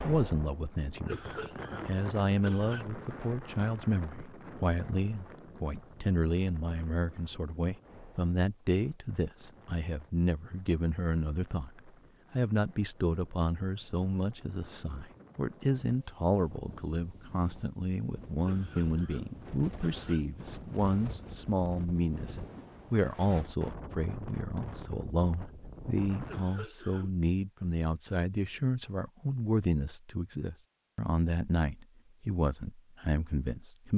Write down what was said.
I was in love with Nancy Whitmore, as I am in love with the poor child's memory, quietly, quite tenderly in my American sort of way. From that day to this, I have never given her another thought. I have not bestowed upon her so much as a sigh, for it is intolerable to live constantly with one human being who perceives one's small meanness. We are all so afraid, we are all so alone. We also need from the outside the assurance of our own worthiness to exist. On that night, he wasn't, I am convinced,